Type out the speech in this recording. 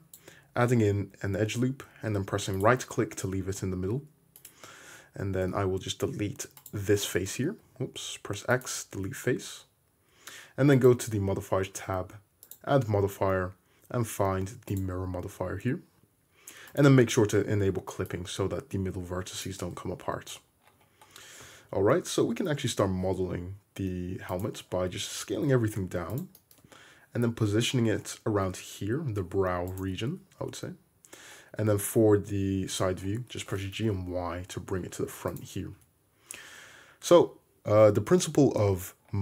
adding in an edge loop and then pressing right click to leave it in the middle. And then I will just delete this face here. Oops, press X, delete face. And then go to the modifiers tab, add modifier, and find the mirror modifier here. And then make sure to enable clipping so that the middle vertices don't come apart. All right, so we can actually start modeling the helmet by just scaling everything down and then positioning it around here, the brow region, I would say. And then for the side view, just press G and Y to bring it to the front here. So the principle of